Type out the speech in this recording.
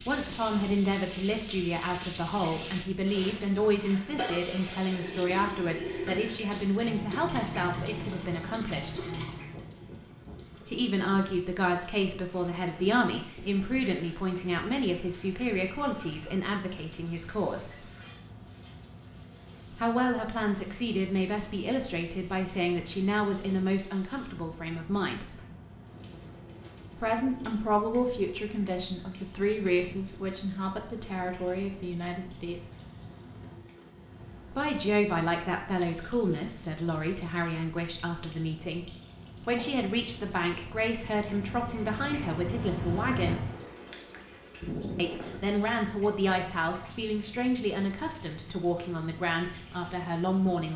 Once Tom had endeavoured to lift Julia out of the hole, and he believed, and always insisted in telling the story afterwards, that if she had been willing to help herself, it could have been accomplished. He even argued the guard's case before the head of the army, imprudently pointing out many of his superior qualities in advocating his cause. How well her plan succeeded may best be illustrated by saying that she now was in a most uncomfortable frame of mind. Present and probable future condition of the 3 races which inhabit the territory of the United States. "By Jove, I like that fellow's coolness," said Laurie to Harry Anguish after the meeting. When she had reached the bank, Grace heard him trotting behind her with his little wagon. Then ran toward the ice house, feeling strangely unaccustomed to walking on the ground after her long morning